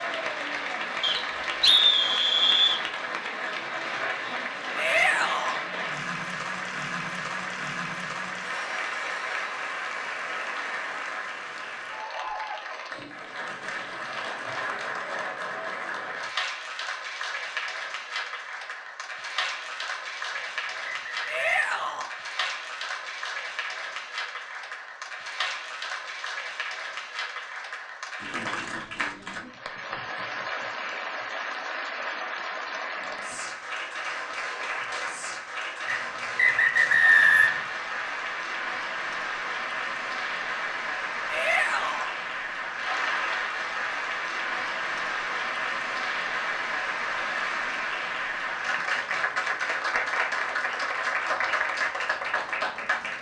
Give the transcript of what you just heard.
(no speech)